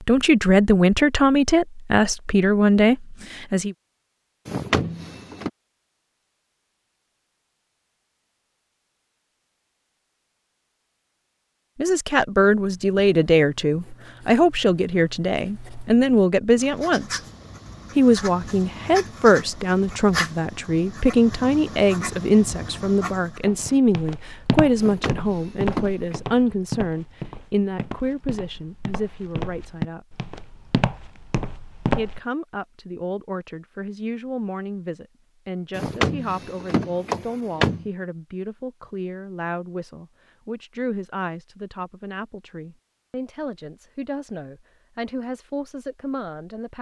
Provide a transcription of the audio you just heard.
"Don't you dread the winter, Tommy Tit?" asked Peter one day, as he Mrs. Catbird was delayed a day or two. "I hope she'll get here today, and then we'll get busy at once." He was walking head first down the trunk of that tree, picking tiny eggs of insects from the bark, and seemingly quite as much at home and quite as unconcerned in that queer position as if he were right side up. He had come up to the old orchard for his usual morning visit, and just as he hopped over the old stone wall, he heard a beautiful, clear, loud whistle, which drew his eyes to the top of an apple tree. "Intelligence, who does know, and who has forces at command and the